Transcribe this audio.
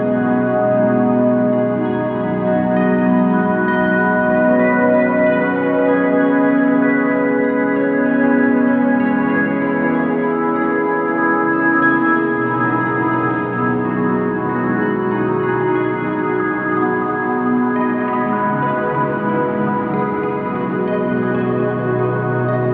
(no speech)